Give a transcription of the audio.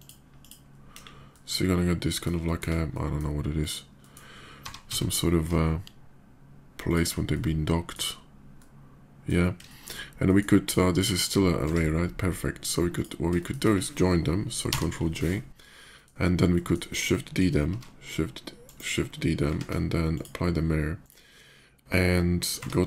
So you're gonna get this kind of like a, I don't know what it is, some sort of place when they've been docked. Yeah, and we could, this is still an array, right? Perfect. So we could, what we could do is join them, so Control J, and then we could Shift D them, Shift D them, and then apply the mirror, and go